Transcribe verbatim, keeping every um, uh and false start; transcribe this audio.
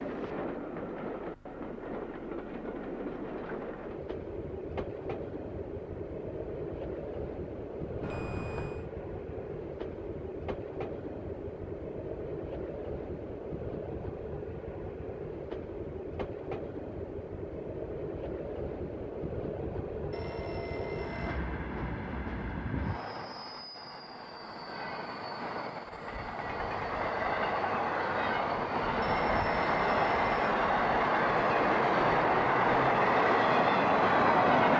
(no speech)